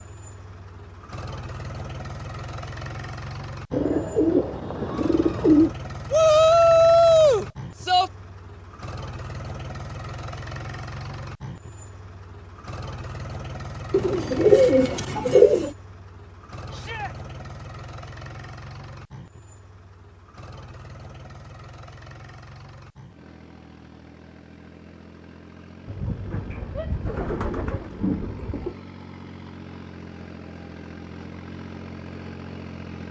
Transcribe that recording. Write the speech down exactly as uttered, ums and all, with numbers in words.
Woo! So shit.